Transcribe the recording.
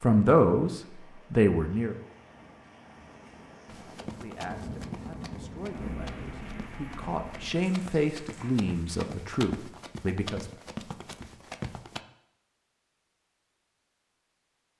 From those, they were new. We asked if he hadn't destroyed the letters, he caught shamefaced gleams of the truth, because